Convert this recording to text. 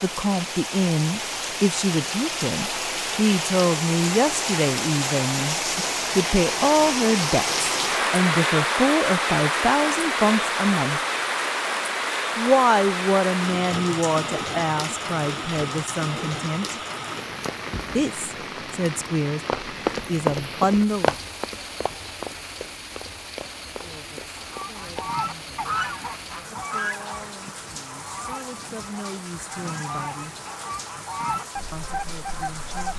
the Comte d'Inn, if she would take him. He told me yesterday even, to pay all her debts and give her 4,000 or 5,000 francs a month. Why, what a man you are to ask, cried Peg with some contempt. This, said Squeers, is a bundle. It's of no use to anybody.